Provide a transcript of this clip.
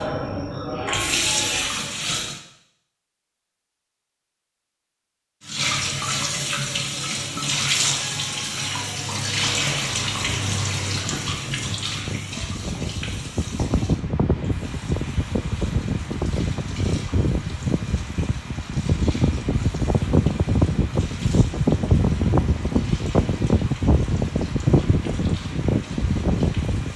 (no speech)